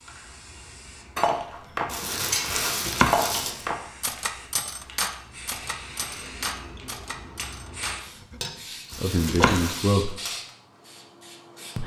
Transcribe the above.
I think this is broke.